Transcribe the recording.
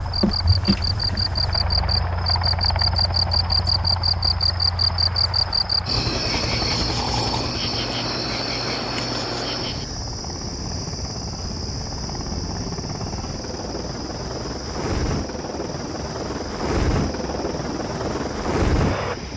(no speech)